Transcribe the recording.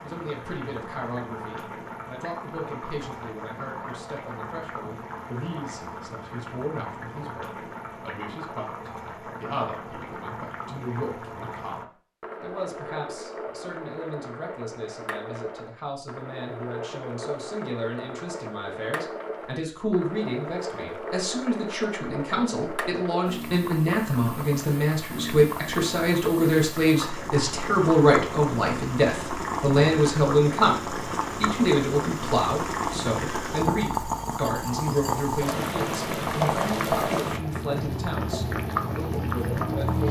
It's only a pretty bit of chirography. I dropped the book impatiently when I heard her step on the threshold. The these that he's worn out with his work. A wish is bound. The other people went back to New York in the car. There was, perhaps, a certain element of recklessness in my visit to the house of the man who had shown so singular an interest in my affairs, and his cool greeting vexed me. As soon as the church went in council, it lodged an anathema against the masters who had exercised over their slaves this terrible right of life and death. The land was held in common. Each individual could plow, sow, and reap. Gardens and groves replaced the fields, and the farming population fled to the towns.